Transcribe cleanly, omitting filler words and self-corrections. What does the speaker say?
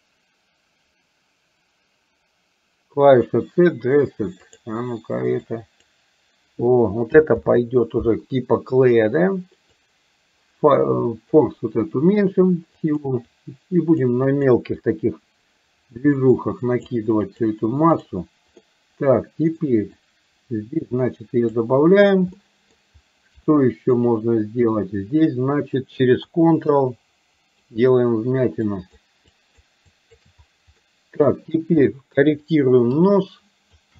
Клавиша Т, Dressed. А ну-ка это. О, вот это пойдет уже типа клея, да? Форс вот эту уменьшим силу. И будем на мелких таких движухах накидывать всю эту массу. Так, теперь здесь, значит, ее добавляем. Что еще можно сделать? Здесь, значит, через Ctrl делаем вмятину. Так, теперь корректируем нос.